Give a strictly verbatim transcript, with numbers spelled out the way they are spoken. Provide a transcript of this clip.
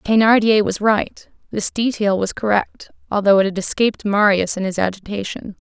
Thénardier was right. This detail was correct, although it had escaped Marius in his agitation.